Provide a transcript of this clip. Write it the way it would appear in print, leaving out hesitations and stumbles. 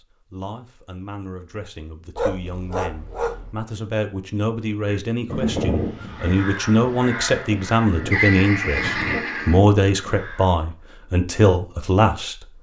life and manner of dressing of the two young men, matters about which nobody raised any question, and in which no one except the examiner took any interest. More days crept by, until, at last,